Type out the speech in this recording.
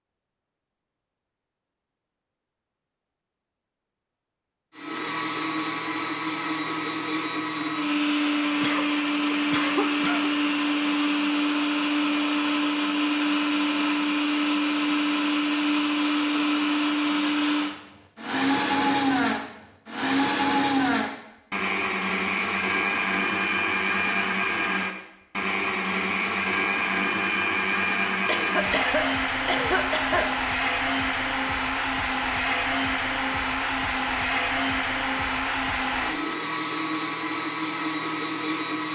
(no speech)